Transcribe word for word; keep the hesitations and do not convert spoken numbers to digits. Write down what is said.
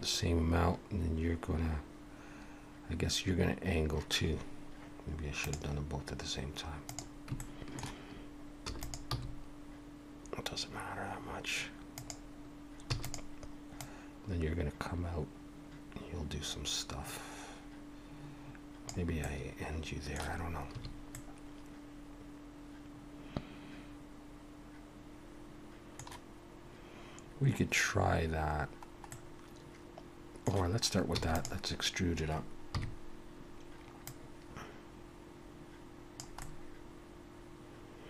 the same amount, and then you're gonna, I guess you're gonna angle too. Maybe I should have done them both at the same time. It doesn't matter that much. Then you're gonna come out and you'll do some stuff. Maybe I end you there, I don't know. We could try that. Or let's start with that. Let's extrude it up.